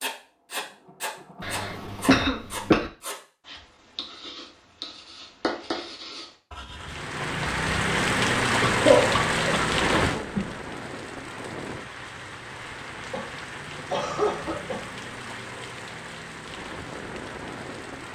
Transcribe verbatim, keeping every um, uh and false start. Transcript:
(no speech)